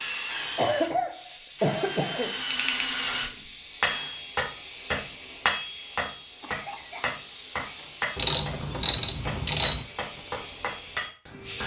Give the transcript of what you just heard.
(no speech)